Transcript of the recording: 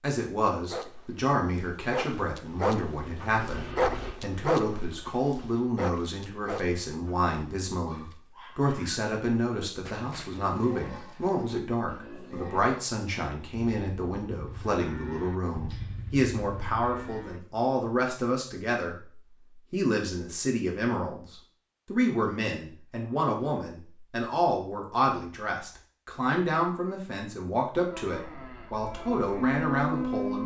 As it was, the jar made her catch her breath and wonder what had happened, and Toto put his cold little nose into her face and whined dismally. Dorothy sat up and noticed that the house was not moving, nor was it dark, for the bright sunshine came in at the window, flooding the little room. "He is more powerful than all the rest of us together. He lives in the City of Emeralds." 3 were men and 1 a woman, and all were oddly dressed, climbed down from the fence and walked up to it, while Toto ran around the pole and